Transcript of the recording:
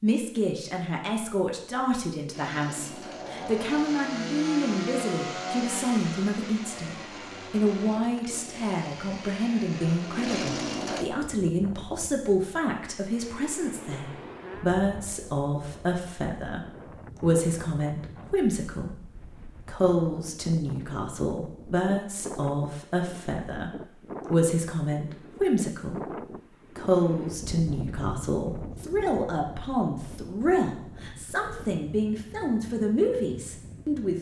Miss Gish and her escort darted into the house, the cameraman wheeling busily through the silent another instant, in a wide stare comprehending the incredible, the utterly impossible fact of his presence there. "Birds of a feather," was his comment, whimsical. "Coals to Newcastle. Birds of a feather," was his comment, whimsical. "Coals to Newcastle." Thrill upon thrill, something being filmed for the movies, and with